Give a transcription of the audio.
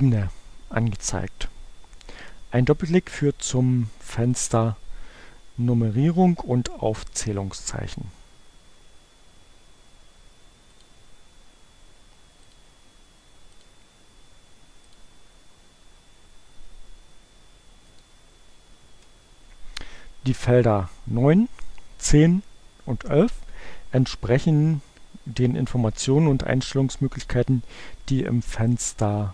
Ebene angezeigt. Ein Doppelklick führt zum Fenster Nummerierung und Aufzählungszeichen. Die Felder 9, 10 und 11 entsprechen den Informationen und Einstellungsmöglichkeiten, die im Fenster